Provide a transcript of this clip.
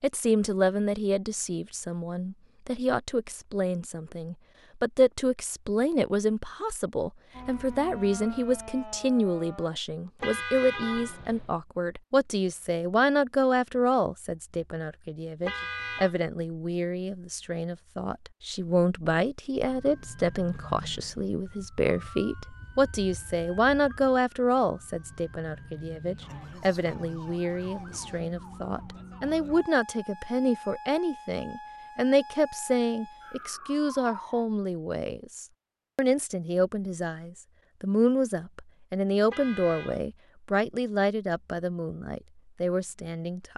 It seemed to Levin that he had deceived someone, that he ought to explain something, but that to explain it was impossible, and for that reason he was continually blushing, was ill at ease and awkward. "What do you say? Why not go after all?" said Stepan Arkadyevitch, evidently weary of the strain of thought. "She won't bite," he added, stepping cautiously with his bare feet. "What do you say? Why not go after all?" said Stepan Arkadyevitch, evidently weary of the strain of thought. And they would not take a penny for anything, and they kept saying, "Excuse our homely ways." For an instant he opened his eyes. The moon was up, and in the open doorway, brightly lighted up by the moonlight, they were standing